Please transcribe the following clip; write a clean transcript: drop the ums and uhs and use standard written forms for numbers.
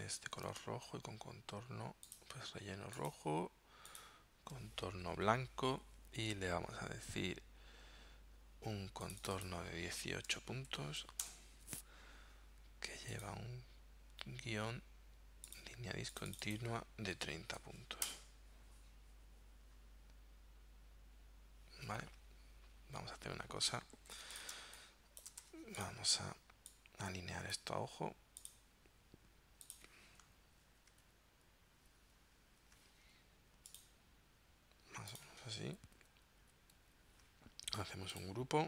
este color rojo y con contorno, pues relleno rojo, contorno blanco, y le vamos a decir un contorno de 18 puntos que lleva un guión, línea discontinua de 30 puntos. Vale, vamos a hacer una cosa, vamos a alinear esto a ojo. Más o menos así. Hacemos un grupo.